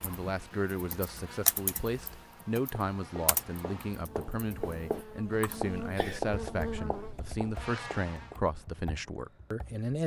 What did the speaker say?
When the last girder was thus successfully placed, no time was lost in linking up the permanent way, and very soon I had the satisfaction of seeing the first train cross the finished work. In an